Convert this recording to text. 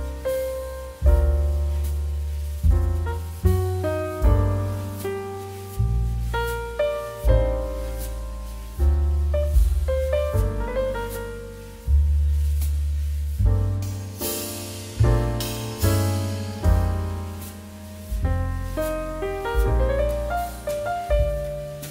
(no speech)